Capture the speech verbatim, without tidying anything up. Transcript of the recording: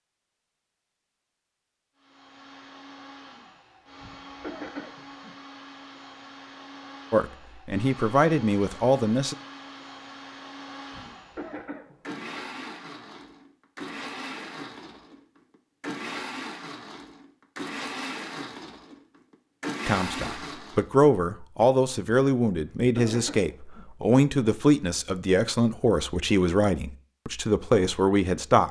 work, and he provided me with all the necessary. Comstock. But Grover, although severely wounded, made his escape, owing to the fleetness of the excellent horse which he was riding, to the place where we had stopped.